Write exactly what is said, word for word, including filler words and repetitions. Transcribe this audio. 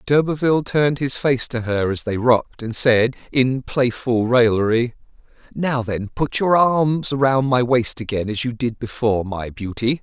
D'Urberville turned his face to her as they rocked and said, in playful raillery, "Now then, put your arms around my waist again as you did before, my beauty."